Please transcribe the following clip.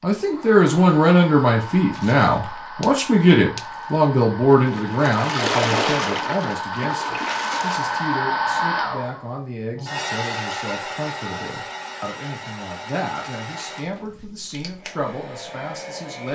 I think there is one right under my feet now. Watch me get him. Longbill bored into the ground until his head was almost against it. Mrs. Teeter slipped back on the eggs and settled herself comfortably. Out of anything like that, he scampered for the scene of trouble as fast as his legs